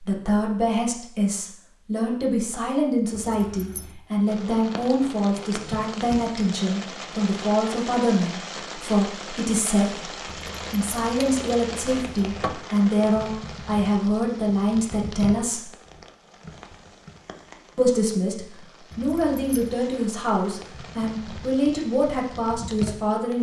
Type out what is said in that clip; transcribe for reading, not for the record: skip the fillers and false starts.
The third behest is learn to be silent in society and let thine own faults distract thine attention from the faults of other men. For it is said, in silence dwelleth safety, and thereon I have heard the lines that tell us. Was dismissed, Nur al-Din returned to his house and related what had passed to his father-in-law